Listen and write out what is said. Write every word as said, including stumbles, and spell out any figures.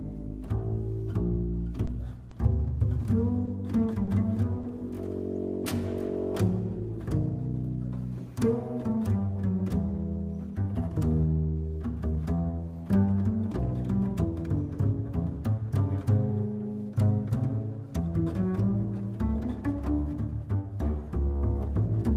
(no speech)